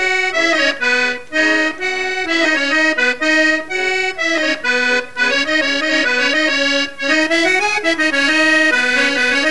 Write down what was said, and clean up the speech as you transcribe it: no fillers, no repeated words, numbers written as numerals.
(no speech)